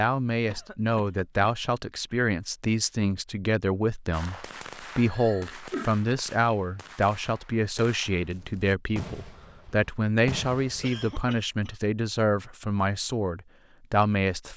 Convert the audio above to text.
thou mayest know that thou shalt experience these things together with them. Behold, from this hour thou shalt be associated to their people, that when they shall receive the punishment they deserve from my sword, thou mayest